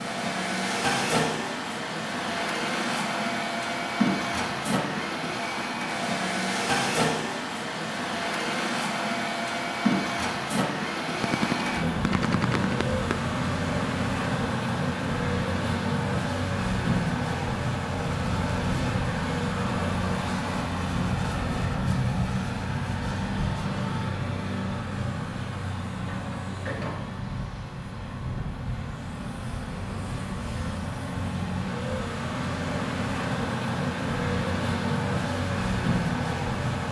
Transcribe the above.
(no speech)